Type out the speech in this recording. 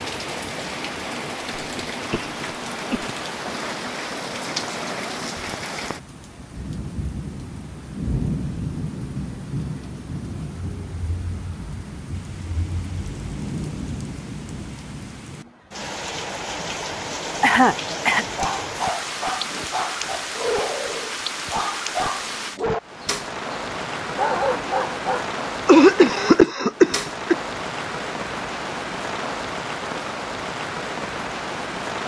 (no speech)